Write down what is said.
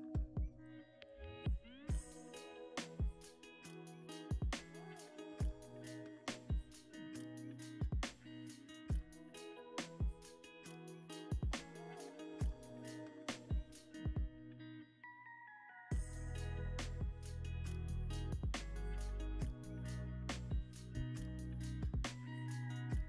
(no speech)